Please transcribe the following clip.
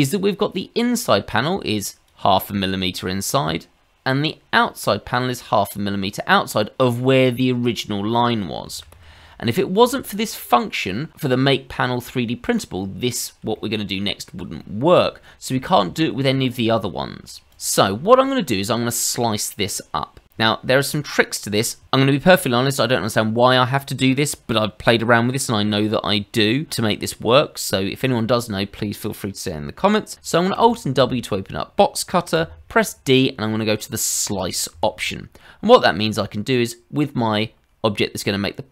is that we've got the inside panel is 0.5 mm inside, and the outside panel is 0.5 mm outside of where the original line was. And if it wasn't for this function, for the make panel 3D printable, this, what we're going to do next, wouldn't work. So we can't do it with any of the other ones. So what I'm going to do is I'm going to slice this up. Now, there are some tricks to this. I'm going to be perfectly honest, I don't understand why I have to do this, but I've played around with this and I know that I do to make this work. So if anyone does know, please feel free to say in the comments. So I'm going to Alt and W to open up Box Cutter, press D, and I'm going to go to the Slice option. And what that means I can do is, with my object that's going to make the